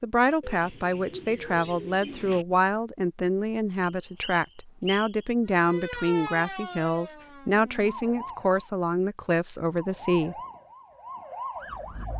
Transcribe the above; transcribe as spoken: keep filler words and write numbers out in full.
The bridle path by which they traveled led through a wild and thinly inhabited tract, now dipping down between grassy hills, now tracing its course along the cliffs over the sea.